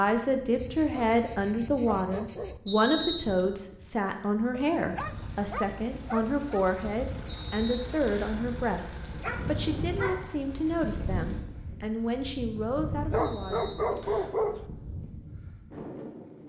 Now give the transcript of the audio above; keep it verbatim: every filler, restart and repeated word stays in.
Liza dipped her head under the water. One of the toads sat on her hair, a second on her forehead, and a third on her breast, but she did not seem to notice them, and when she rose out of the water